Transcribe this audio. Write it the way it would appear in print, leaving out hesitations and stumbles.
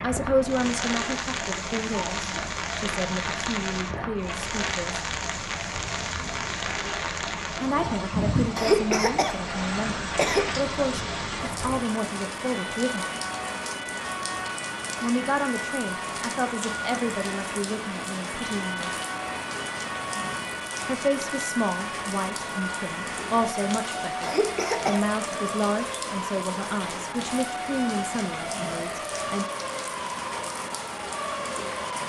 "I suppose you are Mr. Matthew Hopwood of Gold Hills," she said in a peculiarly clear, sweet voice. "And I've never had a pretty dress in my life that I can remember, but of course, it's all the more to look forward to, isn't it?" When we got on the train, I felt as if everybody must be looking at me and pitying me. Her face was small, white, and thin, also much freckled. Her mouth was large, and so were her eyes, which looked clean in sunlight and moods, and